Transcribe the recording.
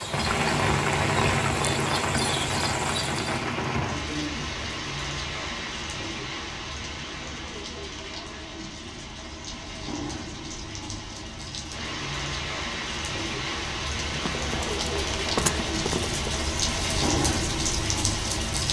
(no speech)